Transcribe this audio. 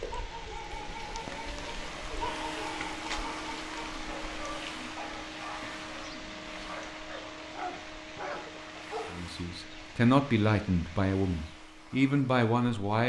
Cannot be lightened by a woman, even by one as wise